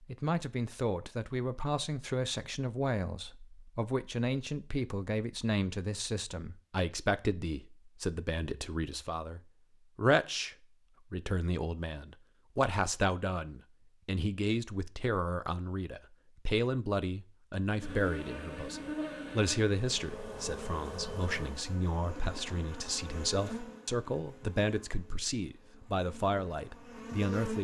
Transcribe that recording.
It might have been thought that we were passing through a section of Wales, of which an ancient people gave its name to this system. "I expected thee," said the bandit to Rita's father. "Wretch," returned the old man, "what hast thou done?" And he gazed with terror on Rita, pale and bloody, a knife buried in her bosom. "Let us hear the history," said Franz, motioning Signor Pastrini to seat himself. Circle, the bandits could perceive, by the firelight, the unearthly